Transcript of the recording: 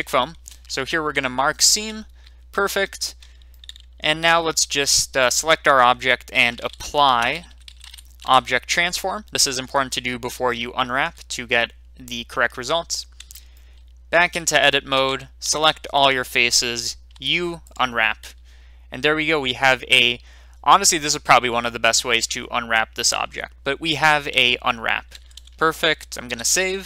foam. So here we're going to mark seam, perfect. And now let's just select our object and apply object transform. This is important to do before you unwrap to get the correct results. Back into edit mode, select all your faces, you unwrap. And there we go, we have a, honestly this is probably one of the best ways to unwrap this object, but we have a unwrap. Perfect, I'm going to save.